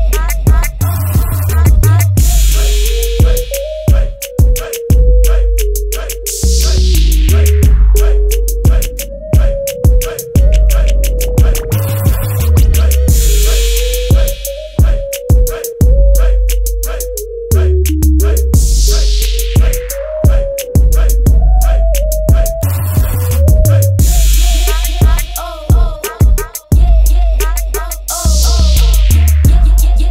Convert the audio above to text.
(no speech)